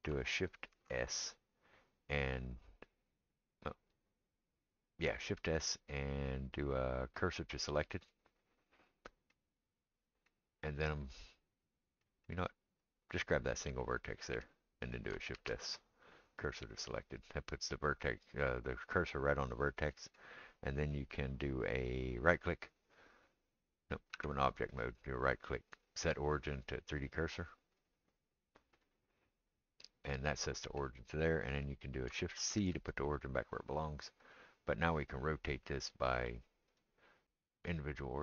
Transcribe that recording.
do a Shift S and Shift S and do a cursor to selected, and then you know what, just grab that single vertex there and then do a Shift S, cursor to selected. That puts the vertex, the cursor right on the vertex, and then you can do a right click. Nope, go in object mode. Do a right click, set origin to 3D cursor, and that sets the origin to there. And then you can do a Shift C to put the origin back where it belongs. But now we can rotate this by individual